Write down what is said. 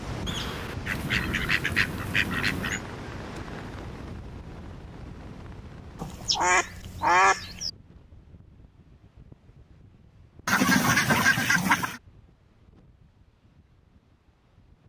(no speech)